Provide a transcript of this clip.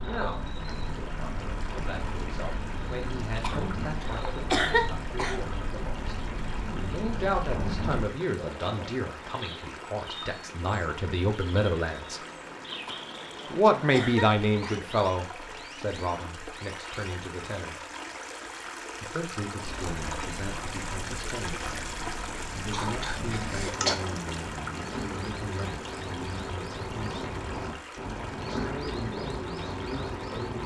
No. Go back to himself when he had come back to the no doubt at this time of year the dun deer are coming to haunt decks nigher to the open meadowlands. What may be thy name, good fellow? Said Robin, next turning to the tenor. The first week of school is apt to be quite strange. It is the next week that it will learn